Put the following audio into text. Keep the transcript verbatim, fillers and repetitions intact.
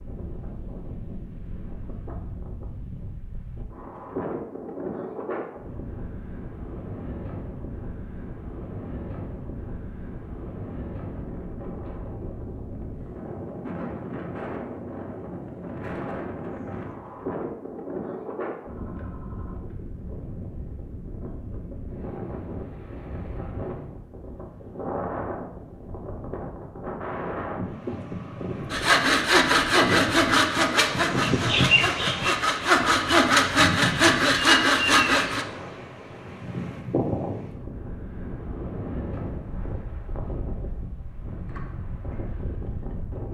(no speech)